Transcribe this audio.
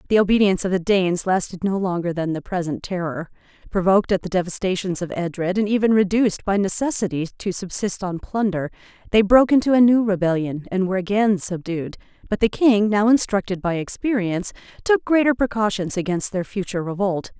The obedience of the Danes lasted no longer than the present terror, provoked at the devastations of Edred and even reduced by necessity to subsist on plunder. They broke into a new rebellion and were again subdued, but the king, now instructed by experience, took greater precautions against their future revolt.